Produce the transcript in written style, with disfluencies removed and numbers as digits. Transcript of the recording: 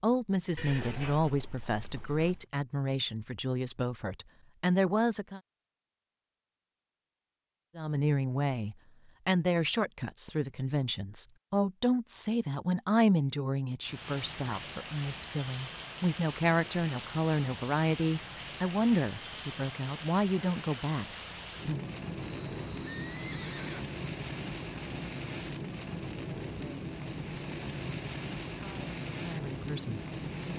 Old Mrs. Mingott had always professed a great admiration for Julius Beaufort, and there was a domineering way, and there are shortcuts through the conventions. "Oh, don't say that when I'm enduring it," she burst out, her eyes filling. "We've no character, no color, no variety. I wonder," she broke out, "why you don't go back." Persons.